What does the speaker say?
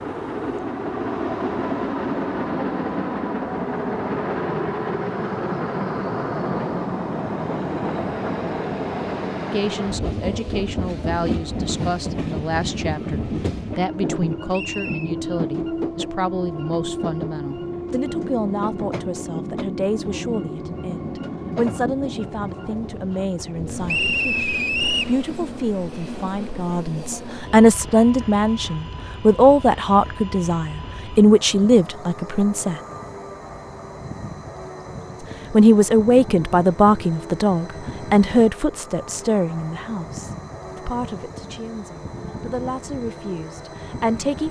Of educational values discussed in the last chapter, that between culture and utility, is probably the most fundamental. The little girl now thought to herself that her days were surely at an end, when suddenly she found a thing to amaze her inside the fish. Beautiful fields and fine gardens, and a splendid mansion, with all that heart could desire, in which she lived like a princess. When he was awakened by the barking of the dog, and heard footsteps stirring in the house, part of it to Chienzo, but the latter refused, and taking